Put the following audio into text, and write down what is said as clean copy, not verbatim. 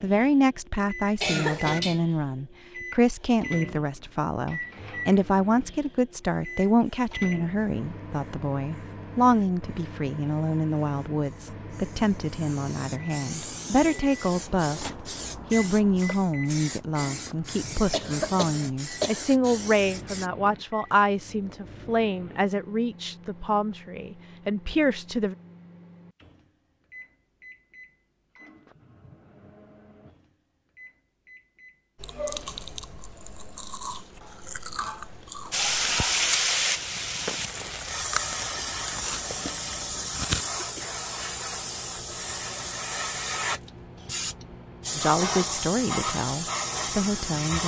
The very next path I see, I'll dive in and run. Chris can't leave the rest to follow. And if I once get a good start, they won't catch me in a hurry, thought the boy, longing to be free and alone in the wild woods that tempted him on either hand. Better take old Buff. He'll bring you home when you get lost and keep Puss from following you. A single ray from that watchful eye seemed to flame as it reached the palm tree and pierced to the... Jolly good story to tell. The hotel